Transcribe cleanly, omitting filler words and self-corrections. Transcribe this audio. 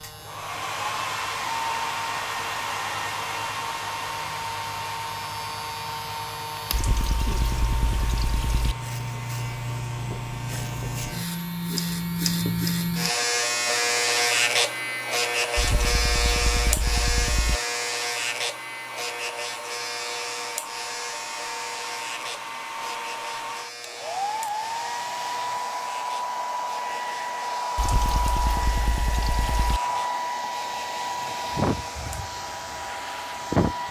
(no speech)